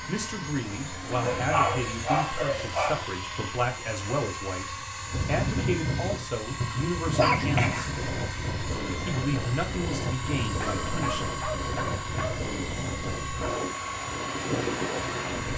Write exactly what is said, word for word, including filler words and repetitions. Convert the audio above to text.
Mister Greeley, while advocating impartial suffrage for black as well as white, advocated also universal amnesty. He believed nothing was to be gained by punishing